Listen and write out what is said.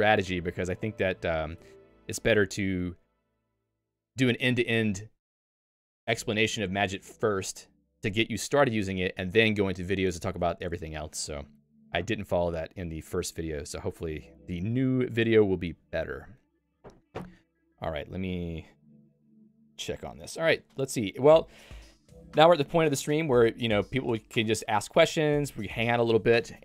strategy, because I think that it's better to do an end-to-end explanation of Magit first to get you started using it, and then go into videos to talk about everything else. So I didn't follow that in the first video, so hopefully the new video will be better. All right, let me check on this. All right, let's see. Well, now we're at the point of the stream where, you know, people can just ask questions, we hang out a little bit,